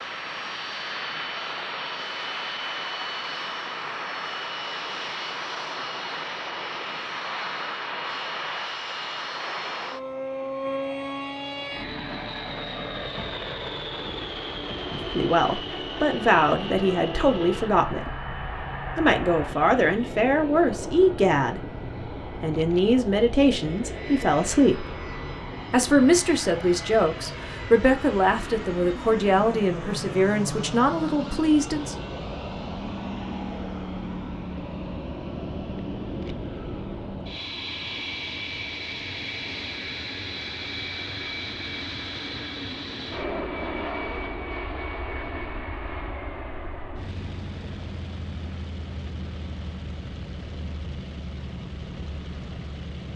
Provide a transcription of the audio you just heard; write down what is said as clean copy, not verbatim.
Pretty well, but vowed that he had totally forgotten it. I might go farther and fare worse, egad! And in these meditations he fell asleep. As for Mr. Sedley's jokes, Rebecca laughed at them with a cordiality and perseverance which not a little pleased and...